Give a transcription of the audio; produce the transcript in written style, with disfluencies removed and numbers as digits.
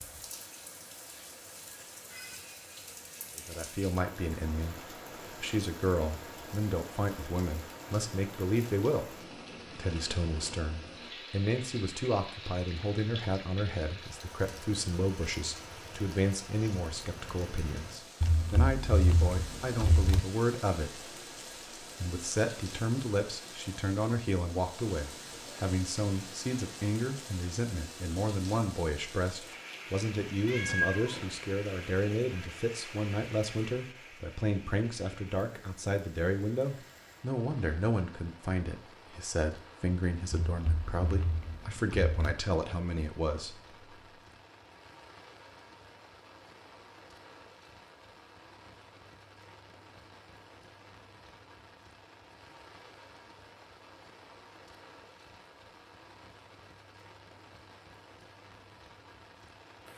that I feel might be an enemy. If she's a girl, men don't fight with women. Must make believe they will. Teddy's tone was stern, and Nancy was too occupied in holding her hat on her head as they crept through some low bushes to advance any more skeptical opinions. "Then I tell you, boy, I don't believe a word of it." And with set, determined lips, she turned on her heel and walked away. Having sown seeds of anger and resentment in more than one boyish breast, wasn't it you and some others who scared our dairymaid into fits one night last winter by playing pranks after dark outside the dairy window? "No wonder no one could find it," he said, fingering his adornment proudly. "I forget when I tell it how many it was."